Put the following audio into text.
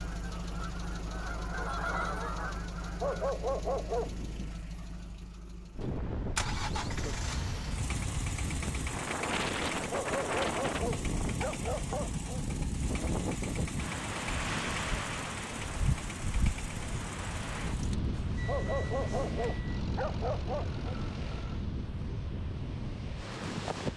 (no speech)